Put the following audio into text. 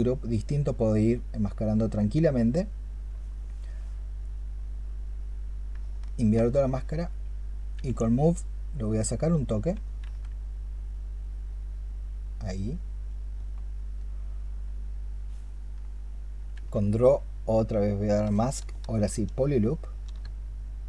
grupo distinto puedo ir enmascarando tranquilamente, invierto la máscara y con Move lo voy a sacar un toque, ahí, con Draw otra vez voy a dar Mask, ahora sí Polyloop,